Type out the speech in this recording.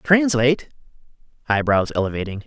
Translate? Eyebrows elevating.